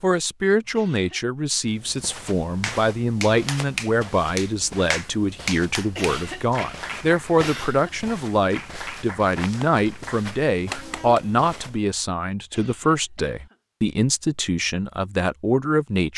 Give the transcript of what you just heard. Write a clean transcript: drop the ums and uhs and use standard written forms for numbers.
For a spiritual nature receives its form by the enlightenment whereby it is led to adhere to the Word of God. Therefore, the production of light, dividing night from day, ought not to be assigned to the first day. The institution of that order of nature